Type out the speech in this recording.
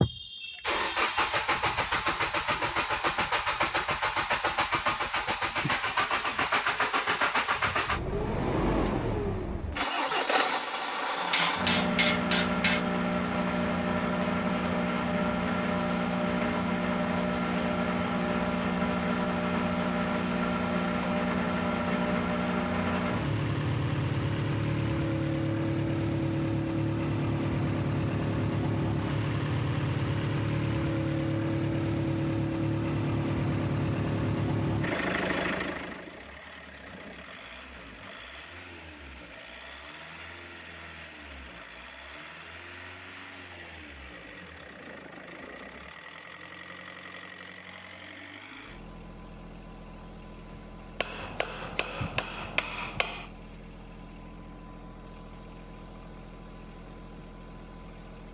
(no speech)